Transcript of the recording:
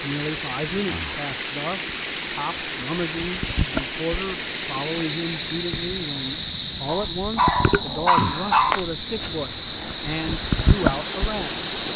nearly 5 minutes passed thus, hopped, rummaging, the porter following him dutifully, when all at once the dog rushed toward a stick bush and threw out a rat.